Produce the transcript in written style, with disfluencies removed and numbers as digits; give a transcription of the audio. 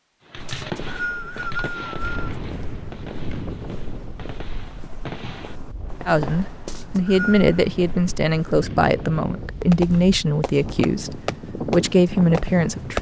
And he admitted that he had been standing close by at the moment, indignation with the accused, which gave him an appearance of